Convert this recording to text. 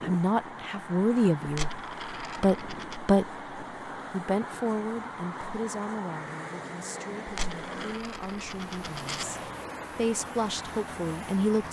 I'm not half worthy of you. But... He bent forward and put his arm around her, looking straight into her clear, unshrinking eyes. Face flushed hopefully, and he looked